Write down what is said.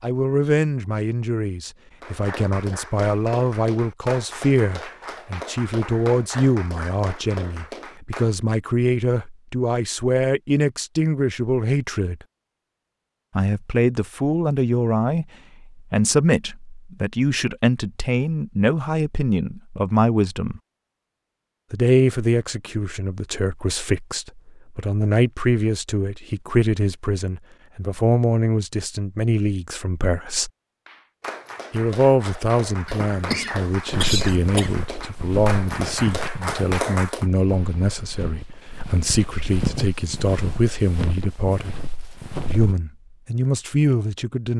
I will revenge my injuries. If I cannot inspire love, I will cause fear, and chiefly towards you, my archenemy, because, my creator, do I swear inextinguishable hatred. I have played the fool under your eye, and submit that you should entertain no high opinion of my wisdom. The day for the execution of the Turk was fixed, but on the night previous to it he quitted his prison, and before morning was distant many leagues from Paris. He revolved 1,000 plans by which he should be enabled to prolong the deceit until it might be no longer necessary, and secretly to take his daughter with him when he departed. Human, and you must feel that you could deny